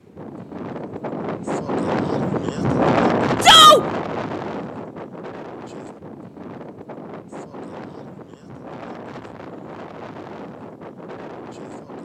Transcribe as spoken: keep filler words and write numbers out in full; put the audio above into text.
Tchau!